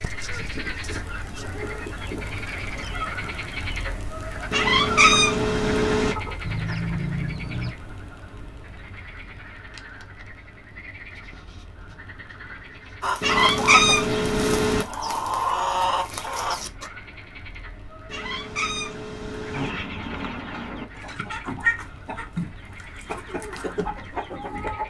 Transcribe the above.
(no speech)